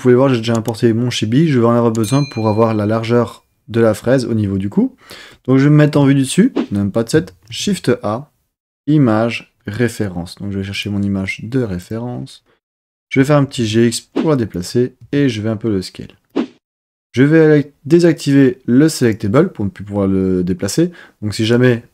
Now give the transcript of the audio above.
pouvez voir, j'ai déjà importé mon chibi. Je vais en avoir besoin pour avoir la largeur de la fraise au niveau du cou. Donc je vais me mettre en vue du dessus. Numpad 7, Shift A, image, référence. Donc je vais chercher mon image de référence. Je vais faire un petit GX pour la déplacer et je vais un peu le scale. Je vais désactiver le Selectable pour ne plus pouvoir le déplacer. Donc si jamais